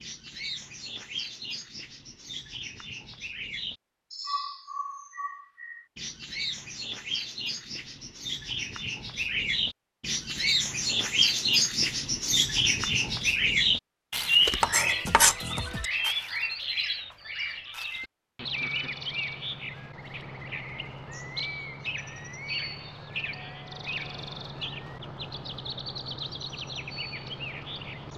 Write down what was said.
(no speech)